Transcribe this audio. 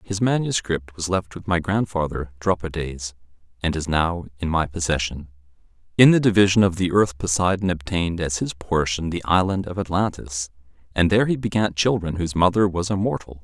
His manuscript was left with my grandfather, Dropides, and is now in my possession. In the division of the earth Poseidon obtained as his portion the island of Atlantis, and there he begat children whose mother was a mortal.